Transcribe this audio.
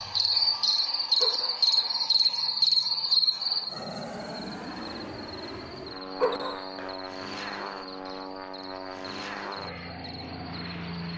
(no speech)